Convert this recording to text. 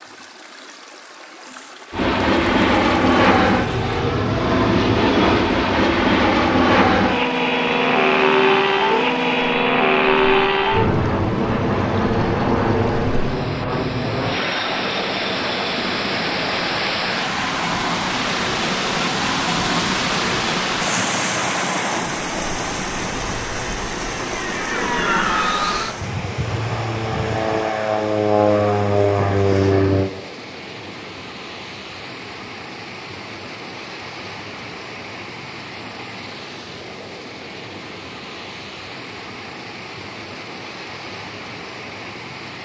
(no speech)